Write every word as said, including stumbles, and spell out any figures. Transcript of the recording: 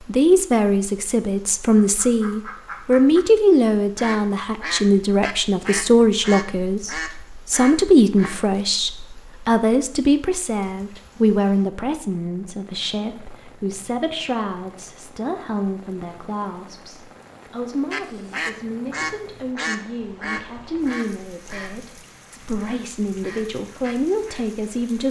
These various exhibits from the sea were immediately lowered down the hatch in the direction of the storage lockers, some to be eaten fresh, others to be preserved. We were in the presence of a ship whose severed shrouds still hung from their clasps. I was marvelling at this magnificent ocean view when Captain Nemo appeared, a brazen individual claiming he'll take us even to